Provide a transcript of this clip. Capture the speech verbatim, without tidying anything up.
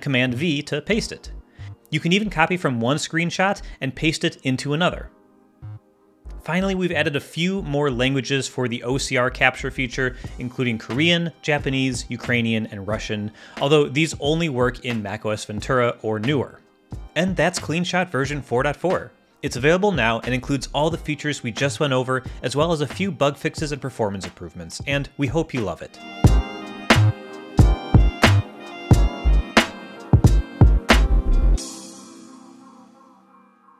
Command V to paste it. You can even copy from one screenshot and paste it into another. Finally, we've added a few more languages for the O C R capture feature, including Korean, Japanese, Ukrainian, and Russian, although these only work in macOS Ventura or newer. And that's CleanShot version four point four. It's available now and includes all the features we just went over, as well as a few bug fixes and performance improvements, and we hope you love it.